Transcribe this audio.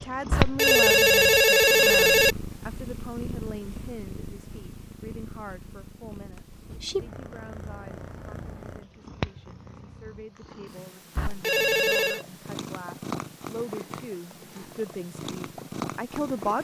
Tad suddenly allowed his head to touch the ground, after the pony had lain pinned at his feet, breathing hard for a full minute. Stacy Brown's eyes sparkled with anticipation as he surveyed the table resplendent with silver and cut glass, loaded too, with good things to eat. I killed a bog